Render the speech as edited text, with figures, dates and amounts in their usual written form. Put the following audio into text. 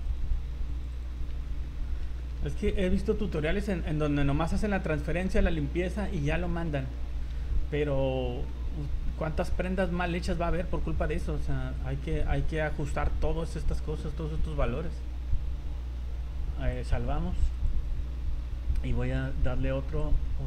Es que he visto tutoriales en donde nomás hacen la transferencia, la limpieza y ya lo mandan. Pero ¿cuántas prendas mal hechas va a haber por culpa de eso? O sea, hay que ajustar todas estas cosas, todos estos valores. Salvamos. Y voy a darle otro